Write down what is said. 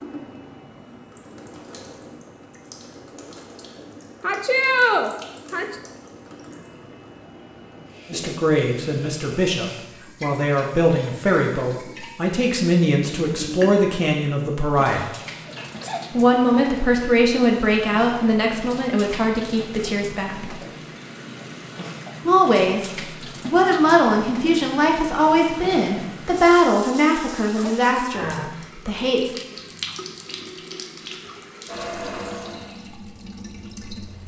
Achoo! Mr. Graves and Mr. Bishop, while they are building a ferry boat, I take some Indians to explore the canyon of the Paria. One moment the perspiration would break out, and the next moment it was hard to keep the tears back. Always. What a muddle and confusion life has always been. The battles and massacres and disasters. The hates.